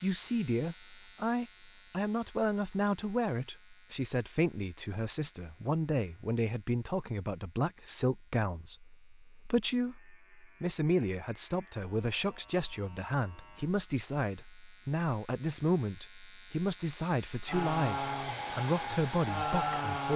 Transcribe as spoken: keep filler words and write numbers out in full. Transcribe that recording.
You see, dear, I, I am not well enough now to wear it, she said faintly to her sister one day when they had been talking about the black silk gowns. But you... Miss Amelia had stopped her with a shocked gesture of the hand. He must decide. Now, at this moment, he must decide for two lives, and rocked her body back and forth.